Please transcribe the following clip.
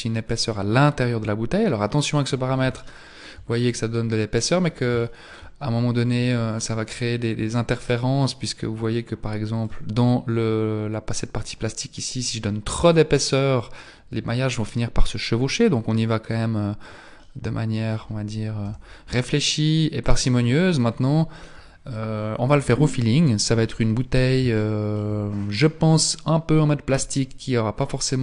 une épaisseur à l'intérieur de la bouteille. Alors attention avec ce paramètre, vous voyez que ça donne de l'épaisseur, mais que à un moment donné, ça va créer des interférences, puisque vous voyez que par exemple dans cette partie plastique ici, si je donne trop d'épaisseur, les maillages vont finir par se chevaucher. Donc on y va quand même de manière, on va dire, réfléchie et parcimonieuse. Maintenant, on va le faire au feeling. Ça va être une bouteille, je pense, un peu en mode plastique, qui aura pas forcément